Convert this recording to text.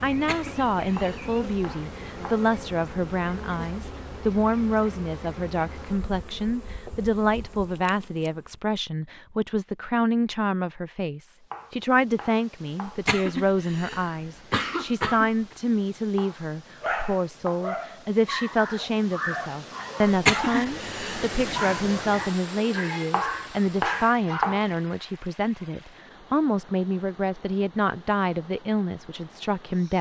I now saw in their full beauty the lustre of her brown eyes, the warm rosiness of her dark complexion, the delightful vivacity of expression which was the crowning charm of her face. She tried to thank me, the tears rose in her eyes, she signed to me to leave her, poor soul, as if she felt ashamed of herself. At another time, the picture of himself in his later years, and the defiant manner in which he presented it, almost made me regret that he had not died of the illness which had struck him